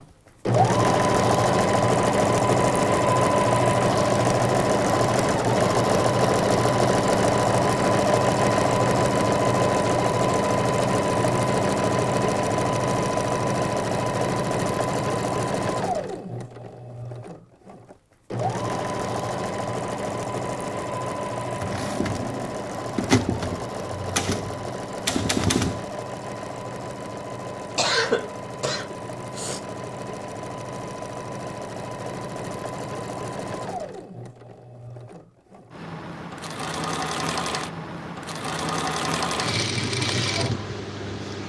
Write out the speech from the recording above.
(no speech)